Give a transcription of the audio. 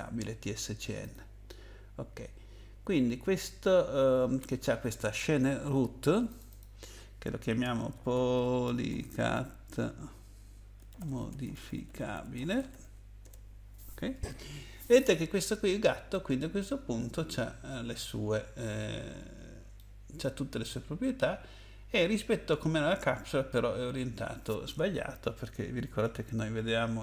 TSCN. Ok, quindi questo che c'ha questa scene root, che lo chiamiamo polycat modificabile. Ok, vedete che questo qui, il gatto, quindi a questo punto c'ha le sue c'ha tutte le sue proprietà, e rispetto a come era la capsula però è orientato sbagliato, perché vi ricordate che noi vediamo